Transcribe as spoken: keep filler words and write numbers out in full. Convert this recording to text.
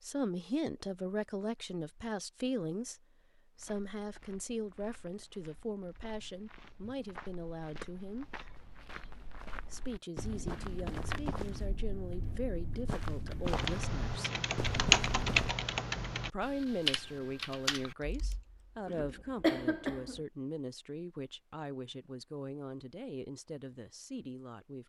some hint of a recollection of past feelings, some half-concealed reference to the former passion might have been allowed to him. Speech is easy to young speakers are generally very difficult to old listeners. Prime Minister, we call him, Your Grace, out of compliment to a certain ministry which I wish it was going on today instead of the seedy lot we've